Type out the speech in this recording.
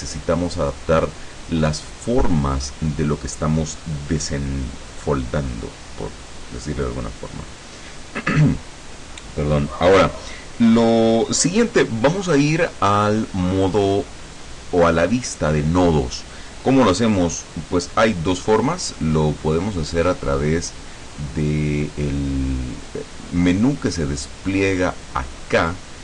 necesitamos adaptar las formas de lo que estamos desenfoldando, por decirlo de alguna forma. Perdón. Ahora, lo siguiente, vamos a ir al modo o a la vista de nodos. ¿Cómo lo hacemos? Pues hay dos formas. Lo podemos hacer a través del menú que se despliega acá